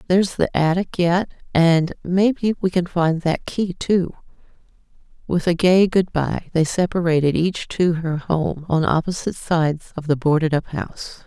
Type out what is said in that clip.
There's the attic yet, and maybe we can find that key too. With a gay goodbye, they separated, each to her home on opposite sides of the boarded-up house.